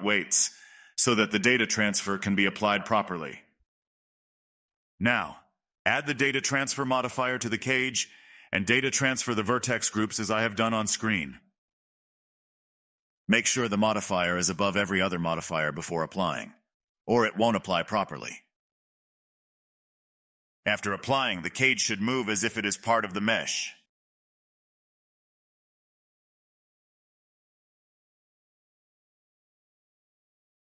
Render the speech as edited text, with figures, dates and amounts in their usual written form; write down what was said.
waits, so that the data transfer can be applied properly. Now, add the data transfer modifier to the cage and data transfer the vertex groups as I have done on screen. Make sure the modifier is above every other modifier before applying, or it won't apply properly. After applying, the cage should move as if it is part of the mesh.